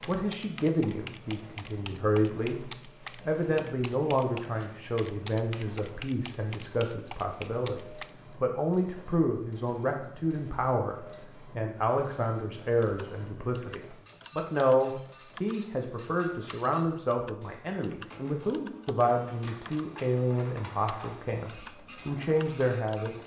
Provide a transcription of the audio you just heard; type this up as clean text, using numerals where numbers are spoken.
"What has she given you?" he continued hurriedly, evidently no longer trying to show the advantages of peace and discuss its possibilities, but only to prove his own rectitude and power, and Alexander's errors and duplicity. But no, he has preferred to surround himself with my enemies, and with whom? Divided into two alien and hostile camps, who change their habits,